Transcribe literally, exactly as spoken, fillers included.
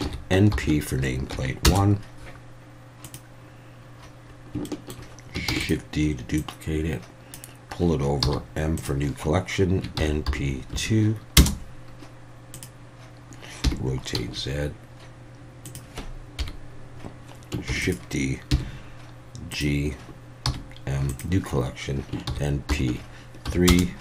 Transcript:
N P for nameplate one. Shift D to duplicate it. Pull it over. M for new collection. N P two. Rotate Z. Shift D. G. M. New collection. N P three.